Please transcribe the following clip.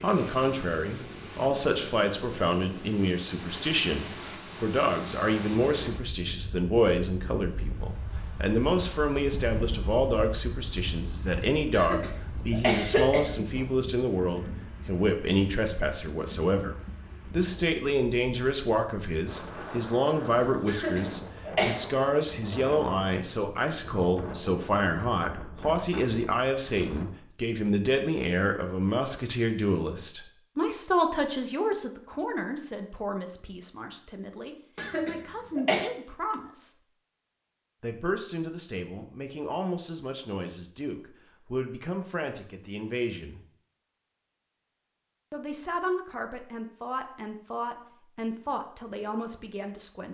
On the contrary, all such flights were founded in mere superstition, for dogs are even more superstitious than boys and colored people, and the most firmly established of all dog superstitions is that any dog, be he the smallest and feeblest in the world, can whip any trespasser whatsoever. This stately and dangerous walk of his long vibrant whiskers, his scars, his yellow eye, so ice cold, so fire hot, haughty as the eye of Satan, gave him the deadly air of a musketeer duellist. "My stall touches yours at the corner," said poor Miss Peasemarsh timidly. "My cousin did promise." They burst into the stable, making almost as much noise as Duke, who had become frantic at the invasion. So they sat on the carpet and thought till they almost began to squint.